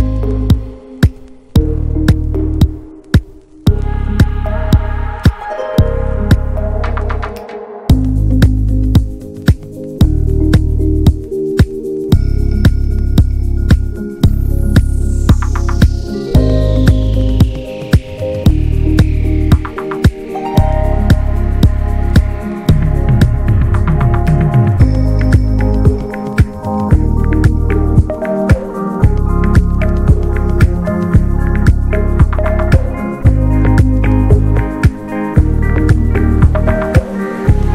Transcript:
(no speech)